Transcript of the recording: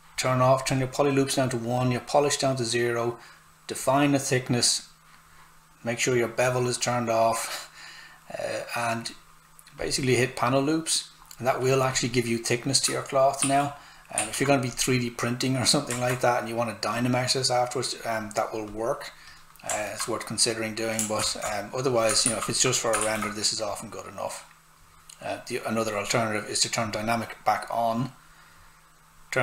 turn your poly loops down to 1, your polish down to 0, define the thickness, make sure your bevel is turned off, and basically hit panel loops, and that will actually give you thickness to your cloth now. And if you're going to be 3D printing or something like that and you want to Dynamesh this afterwards, that will work. It's worth considering doing, but otherwise, if it's just for a render, this is often good enough. Another alternative is to turn dynamic back on,